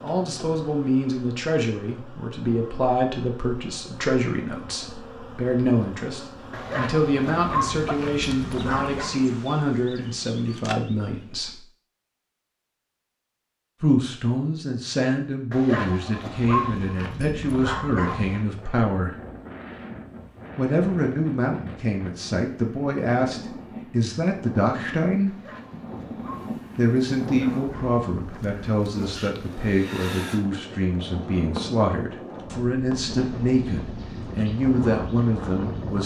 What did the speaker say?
All disposable means in the Treasury were to be applied to the purchase of Treasury notes, bearing no interest, until the amount in circulation did not exceed 175 millions. Through stones and sand and boulders it came in an impetuous hurricane of power. Whenever a new mountain came in sight, the boy asked, "Is that the Dachstein?" There is indeed no proverb that tells us that the pig or the goose dreams of being slaughtered. For an instant naked, and knew that one of them was